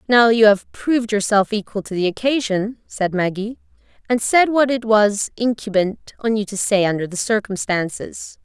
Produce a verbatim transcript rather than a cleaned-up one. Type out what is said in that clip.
"Now you have proved yourself equal to the occasion," said Maggie, and said what it was incumbent on you to say under the circumstances.